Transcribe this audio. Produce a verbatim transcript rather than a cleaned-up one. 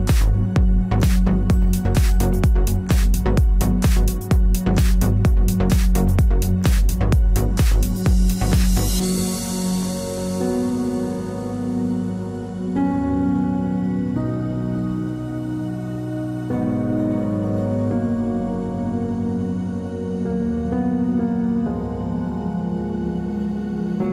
(no speech)